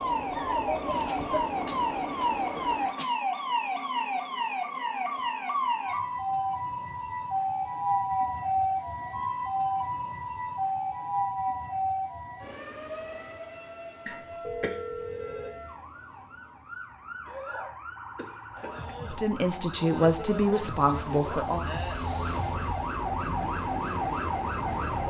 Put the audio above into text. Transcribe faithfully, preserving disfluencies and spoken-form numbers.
Institute was to be responsible for all